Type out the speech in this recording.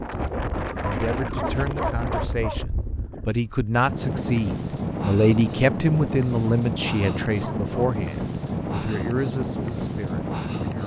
endeavored to turn the conversation, but he could not succeed. Milady kept him within the limits she had traced beforehand, with her irresistible spirit.